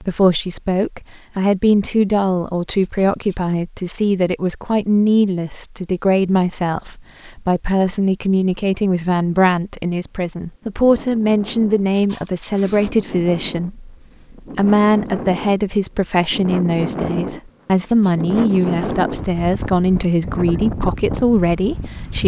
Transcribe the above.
Before she spoke, I had been too dull or too preoccupied to see that it was quite needless to degrade myself by personally communicating with Van Brandt in his prison. The porter mentioned the name of a celebrated physician, a man at the head of his profession in those days. "Has the money you left upstairs gone into his greedy pockets already?" she